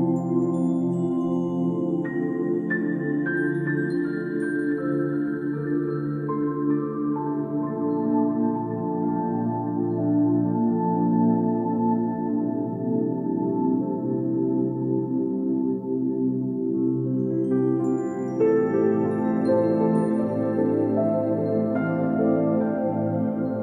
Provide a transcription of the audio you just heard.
(no speech)